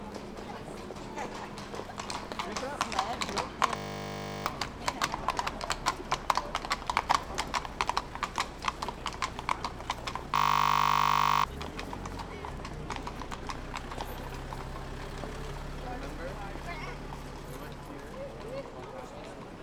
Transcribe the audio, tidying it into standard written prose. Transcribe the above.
(no speech)